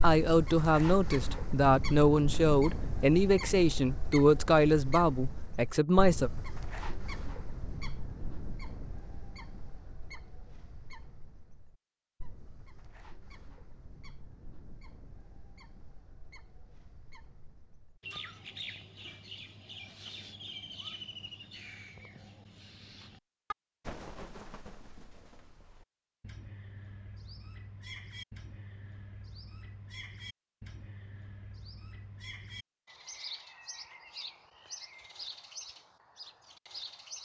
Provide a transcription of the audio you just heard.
I ought to have noticed that no one showed any vexation towards Kailas Babu except myself.